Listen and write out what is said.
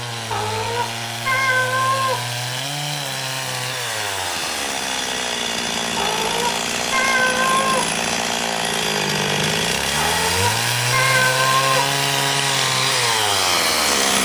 (no speech)